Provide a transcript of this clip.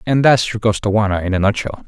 And that's your Costaguana in a nutshell.